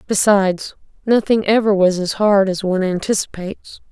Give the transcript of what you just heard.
Besides, nothing ever was as hard as one anticipates.